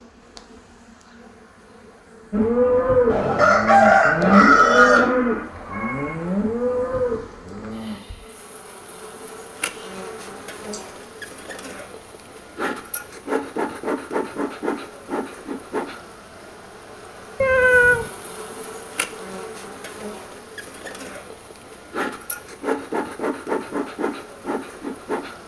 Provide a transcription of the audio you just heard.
(no speech)